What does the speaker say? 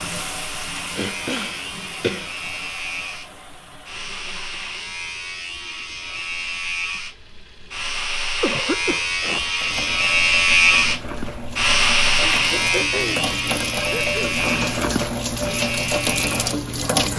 (no speech)